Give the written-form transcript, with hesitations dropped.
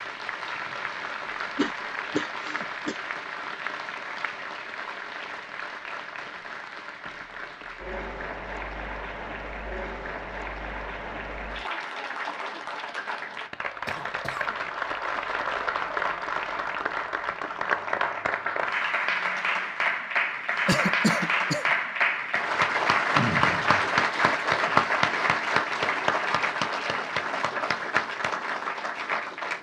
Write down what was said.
(no speech)